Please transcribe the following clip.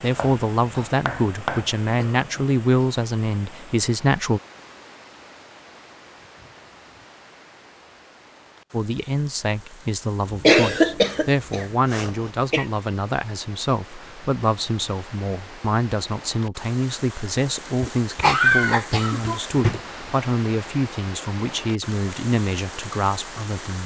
Therefore the love of that good, which a man naturally wills as an end, is his natural. For the end's sake is the love of choice. Therefore one angel does not love another as himself, but loves himself more. Mind does not simultaneously possess all things capable of being understood, but only a few things from which he is moved in a measure to grasp other things.